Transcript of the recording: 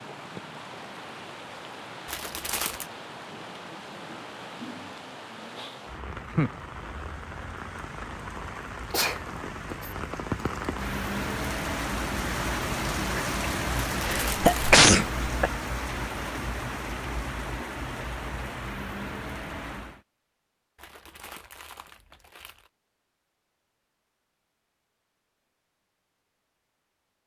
(no speech)